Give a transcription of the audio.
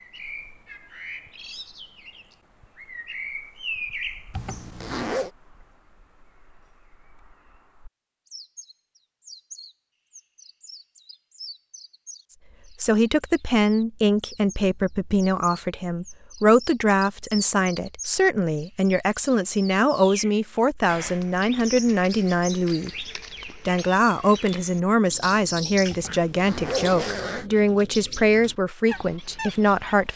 So he took the pen, ink, and paper Peppino offered him, wrote the draft, and signed it. "Certainly, and your Excellency now owes me 4,999 louis." Danglars opened his enormous eyes on hearing this gigantic joke, during which his prayers were frequent, if not heartfelt.